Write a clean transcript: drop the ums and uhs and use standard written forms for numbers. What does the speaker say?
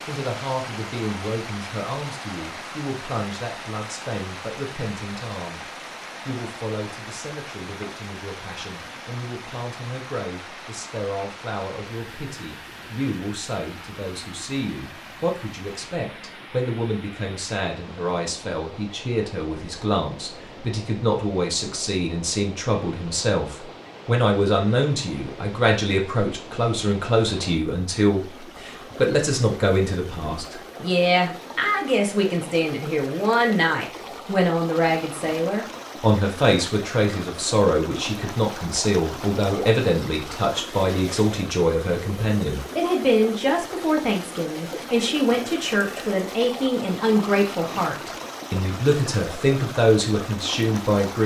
into the heart of the being who opens her arms to you, you will plunge that blood-stained but repentant arm. You will follow to the cemetery the victim of your passion, and you will plant in her grave the sterile flower of your pity. You will say to those who see you, what would you expect? When the woman became sad and her eyes fell, he cheered her with his glance, but he could not always succeed and seemed troubled himself. When I was unknown to you, I gradually approached closer and closer to you until... But let us not go into the past. Yeah, I guess we can stand it here one night, went on the ragged sailor. On her face were traces of sorrow which she could not conceal, although evidently touched by the exalted joy of her companion. It had been just before Thanksgiving, and she went to church with an aching and ungrateful heart. When you look at her, think of those who are consumed by grief.